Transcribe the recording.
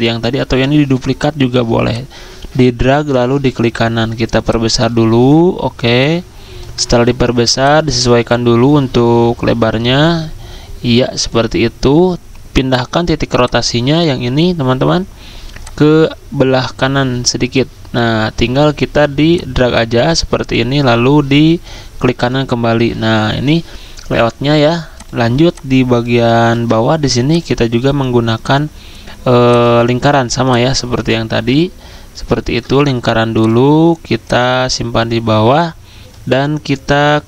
yang tadi, atau ini diduplikat juga boleh. Di drag lalu diklik kanan, kita perbesar dulu. Oke. Setelah diperbesar, disesuaikan dulu untuk lebarnya. Iya, seperti itu. Pindahkan titik rotasinya yang ini teman-teman ke belah kanan sedikit. Nah, tinggal kita di drag aja seperti ini, lalu diklik kanan kembali. Nah, ini layoutnya ya. Lanjut di bagian bawah di sini kita juga menggunakan lingkaran, sama ya seperti yang tadi. Seperti itu, lingkaran dulu kita simpan di bawah dan kita